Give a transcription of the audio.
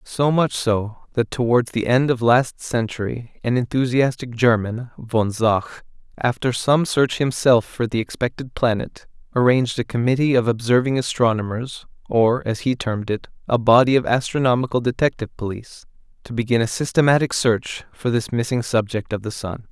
So much so that towards the end of last century, an enthusiastic German, von Zach, after some search himself for the expected planet, arranged a committee of observing astronomers, or, as he termed it, a body of astronomical detective police, to begin a systematic search for this missing subject of the Sun.